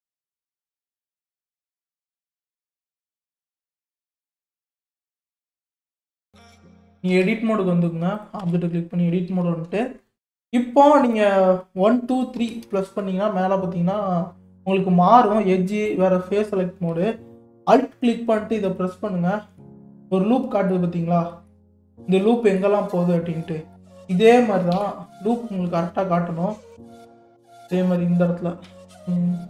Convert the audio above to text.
நீங்கள் எடிட் மோடுக்கு வந்துக்குங்க. ஆப்ஜெக்ட்டை கிளிக் பண்ணி எடிட் மோடு வந்துட்டு இப்போ நீங்கள் 1 2 3 ப்ளஸ் பண்ணிங்கன்னா மேலே பார்த்தீங்கன்னா உங்களுக்கு மாறும் எட்ஜி வேறு face select mode. Alt click பண்ணிட்டு இதை ப்ரெஸ் பண்ணுங்கள். ஒரு லூப் காட்டுது பார்த்தீங்களா, இந்த லூப் எங்கெல்லாம் போகுது அப்படின்ட்டு. இதே மாதிரி தான் லூப் உங்களுக்கு கரெக்டாக காட்டணும். இதே மாதிரி இந்த இடத்துல